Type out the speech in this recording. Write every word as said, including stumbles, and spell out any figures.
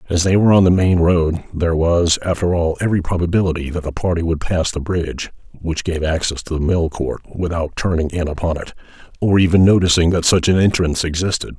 As they were on the main road, there was, after all, every probability that the party would pass the bridge, which gave access to the mill court, without turning in upon it, or even noticing that such an entrance existed.